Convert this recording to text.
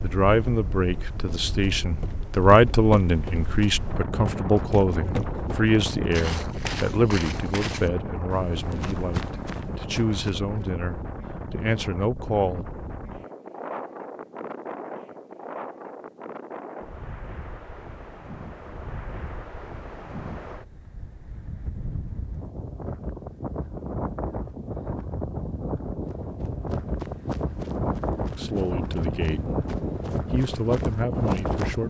The drive and the break to the station, the ride to London in creased but comfortable clothing, free as the air, at liberty to go to bed and rise when he liked, to choose his own dinner, to answer no call slowly to the gate. He used to let them have money for short